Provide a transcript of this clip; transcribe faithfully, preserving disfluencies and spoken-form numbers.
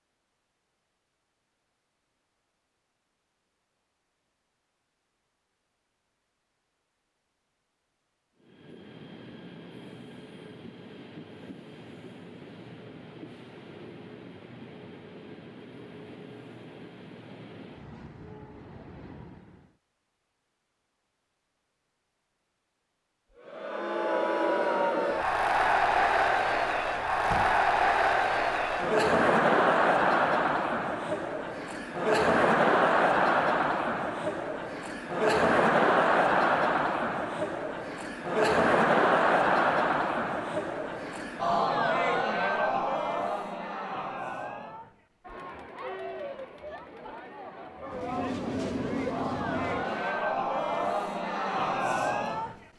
(no speech)